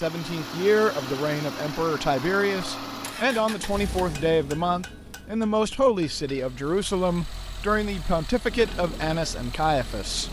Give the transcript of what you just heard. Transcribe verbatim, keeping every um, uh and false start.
seventeenth year of the reign of Emperor Tiberius, and on the twenty-fourth day of the month, in the most holy city of Jerusalem, during the pontificate of Annas and Caiaphas.